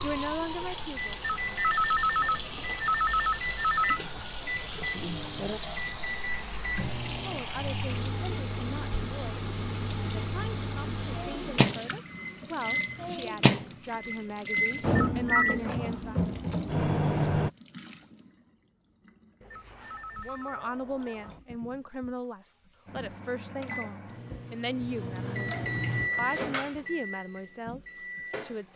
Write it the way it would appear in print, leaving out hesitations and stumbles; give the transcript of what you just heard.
You are no longer my teaser. Full of other things Princess cannot endure. The kind possibly things in the verdict? Well, she added, dropping her magazine and locking her hands behind one more honorable man and one criminal less. Let us first thank God, and then you, mademoiselle. Twice and learned as you, mademoiselles, she would